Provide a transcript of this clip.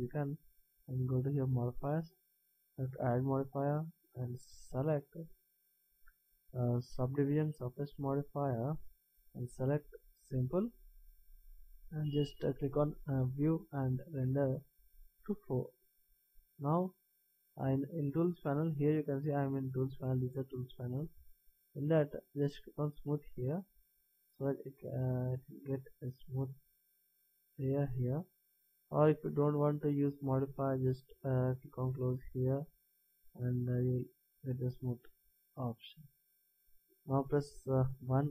you can go to your modifiers, add modifier, and select subdivision surface modifier and select simple, and just click on view and render to 4. Now in tools panel, here you can see I am in tools panel. This is a tools panel. In that, just click on smooth here so that it get a smooth layer here. Or if you don't want to use modifier, just click on close here and you get the smooth option. Now press 1